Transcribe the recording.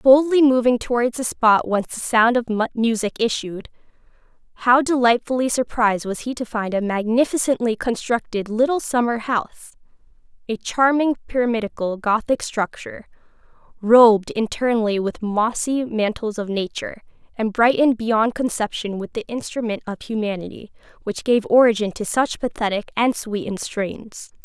boldly moving towards the spot once the sound of music issued. How delightfully surprised was he to find a magnificently constructed little summer house, a charming pyramidal Gothic structure, robed internally with mossy mantles of nature, and brightened beyond conception with the instrument of humanity, which gave origin to such pathetic and sweetened strains.